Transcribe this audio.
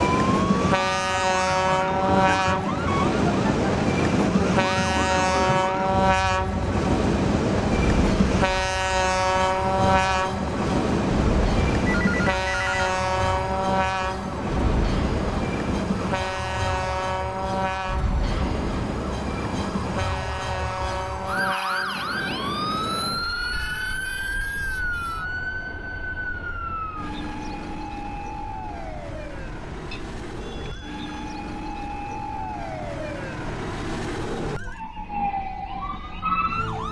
(no speech)